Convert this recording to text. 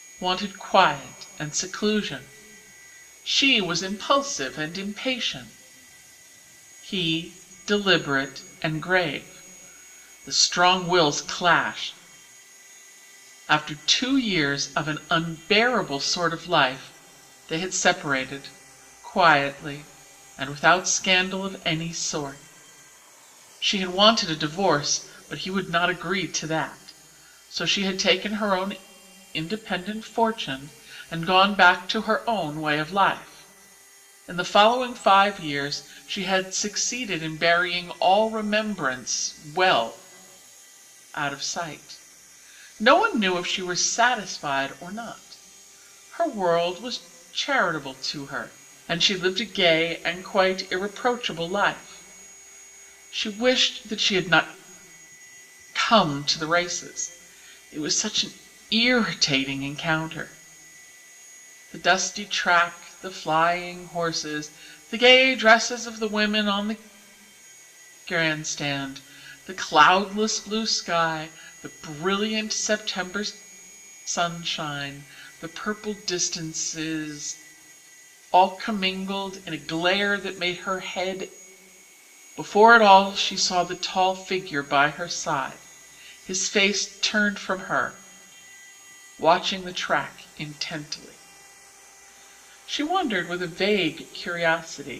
wanted quiet and seclusion. She was impulsive and impatient, he deliberate and grave. The strong wills clashed. After 2 years of an unbearable sort of life, they had separated, quietly and without scandal of any sort. She had wanted a divorce, but he would not agree to that, so she had taken her own independent fortune and gone back to her own way of life. In the following 5 years she had succeeded in burying all remembrance well out of sight. No one knew if she were satisfied or not. Her world was charitable to her, and she lived a gay and quite irreproachable life. She wished that she had not come to the races. It was such an irritating encounter. The dusty track, the flying horses, the gay dresses of the women on the grandstand, the cloudless blue sky, the brilliant September sunshine, the purple distances, all commingled in a glare that made her head. Before it all she saw the tall figure by her side, his face turned from her, watching the track intently. She wondered with a vague curiosity